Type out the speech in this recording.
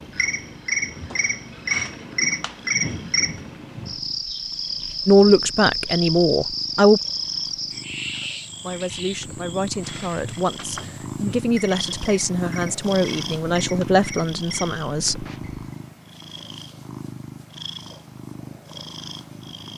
nor looks back anymore. I will my resolution by writing to Clara at once and giving you the letter to place in her hands tomorrow evening when I shall have left London some hours.